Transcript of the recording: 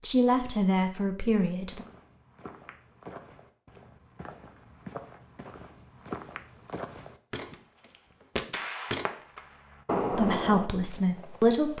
She left her there for a period. Of helplessness. Little